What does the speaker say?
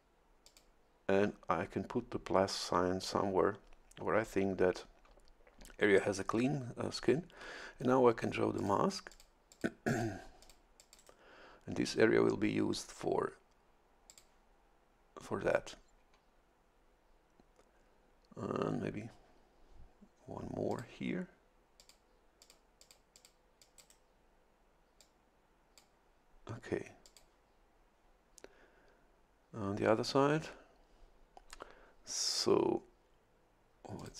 and I can put the plus sign somewhere where I think that area has a clean skin. And now I can draw the mask. And this area will be used for that. And maybe one more here. Okay. On the other side. So let's